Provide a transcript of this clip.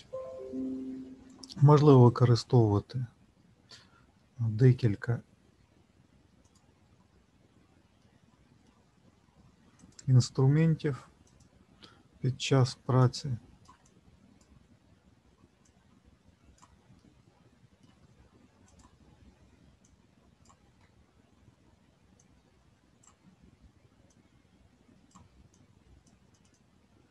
Можливо використовувати декілька інструментів під час праці.